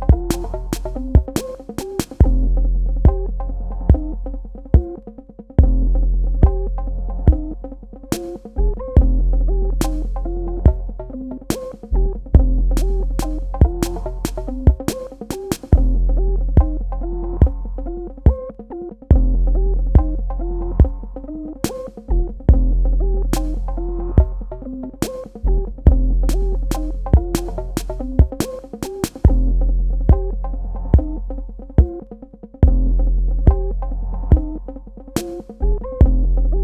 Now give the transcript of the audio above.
(no speech)